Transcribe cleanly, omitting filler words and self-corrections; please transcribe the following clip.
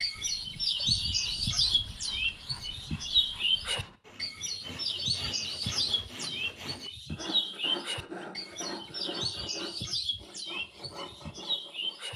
(no speech)